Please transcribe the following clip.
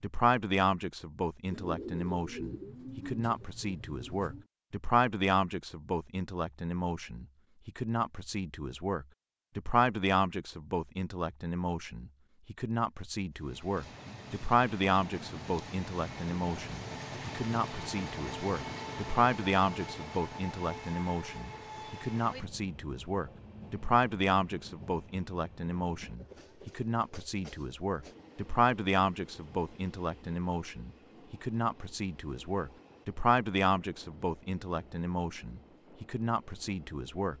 Deprived of the objects of both intellect and emotion, he could not proceed to his work. Deprived of the objects of both intellect and emotion, he could not proceed to his work. Deprived of the objects of both intellect and emotion, he could not proceed to his work. Deprived of the objects of both intellect and emotion, he could not proceed to his work. Deprived of the objects of both intellect and emotion, he could not proceed to his work. Deprived of the objects of both intellect and emotion, he could not proceed to his work. Deprived of the objects of both intellect and emotion, he could not proceed to his work. Deprived of the objects of both intellect and emotion, he could not proceed to his work.